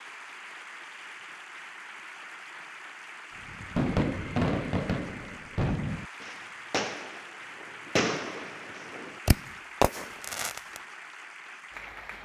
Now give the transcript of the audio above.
(no speech)